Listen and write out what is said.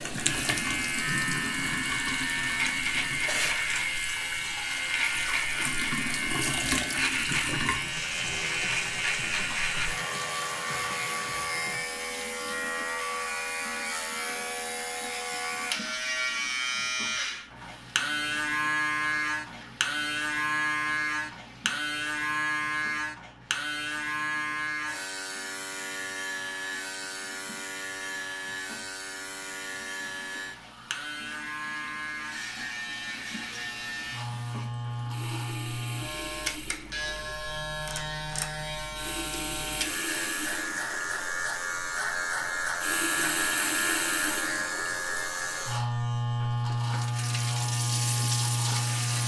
(no speech)